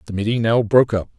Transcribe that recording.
The meeting now broke up.